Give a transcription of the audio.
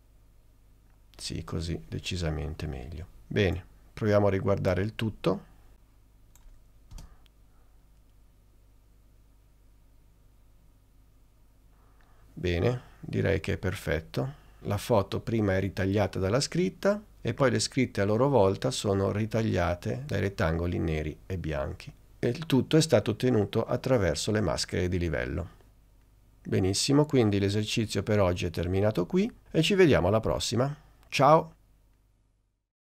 Sì, così decisamente meglio. Bene, proviamo a riguardare il tutto. Bene, direi che è perfetto. La foto prima è ritagliata dalla scritta e poi le scritte a loro volta sono ritagliate dai rettangoli neri e bianchi. E il tutto è stato ottenuto attraverso le maschere di livello. Benissimo, quindi l'esercizio per oggi è terminato qui e ci vediamo alla prossima. Ciao!